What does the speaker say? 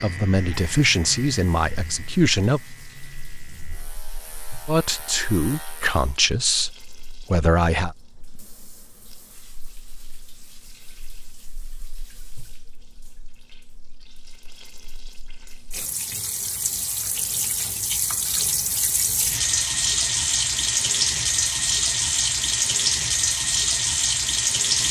of the many deficiencies in my execution of, but too conscious whether I have.